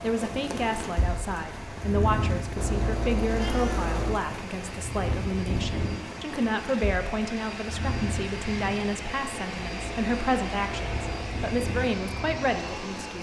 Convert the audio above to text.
There was a faint gaslight outside, and the watchers could see her figure and profile black against the slight illumination. Jim could not forbear pointing out the discrepancy between Diana's past sentiments and her present actions, but Miss Vrain was quite ready with an excuse.